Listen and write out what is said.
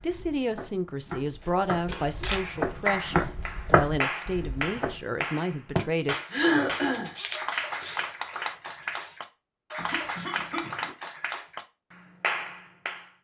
This idiosyncrasy is brought out by social pressure, while in a state of nature it might have betrayed it.